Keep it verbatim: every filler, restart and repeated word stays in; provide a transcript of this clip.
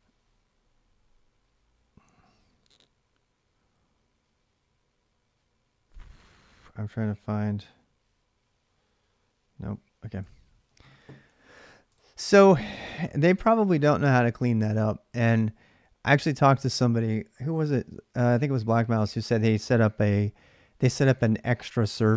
I'm trying to find. Nope. Okay. So they probably don't know how to clean that up. And I actually talked to somebody, who was it? Uh, I think it was Black Mouse, who said they set up a, they set up an extra server